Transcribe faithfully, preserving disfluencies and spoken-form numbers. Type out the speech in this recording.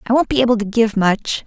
I won't be able to give much.